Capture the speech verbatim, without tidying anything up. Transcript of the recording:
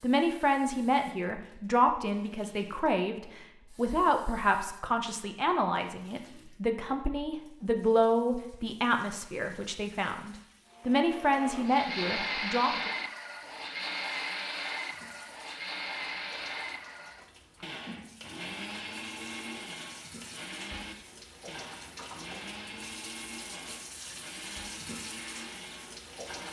The many friends he met here dropped in because they craved, without perhaps consciously analyzing it, the company, the glow, the atmosphere which they found. The many friends he met here dropped